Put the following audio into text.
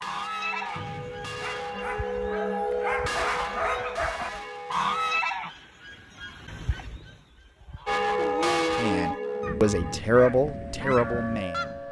Man was a terrible, terrible man.